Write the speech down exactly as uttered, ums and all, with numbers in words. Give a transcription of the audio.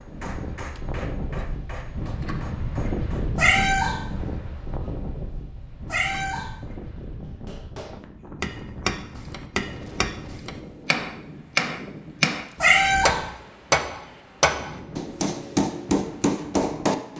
(no speech)